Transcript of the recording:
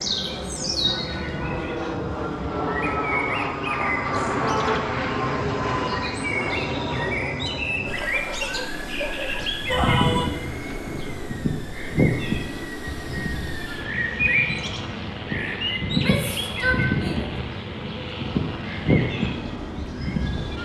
(no speech)